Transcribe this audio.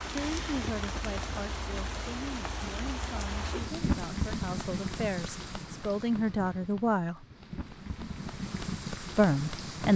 Charity heard his wife's harsh voice singing the same song she did about her household affairs, scolding her daughter the while. Firm and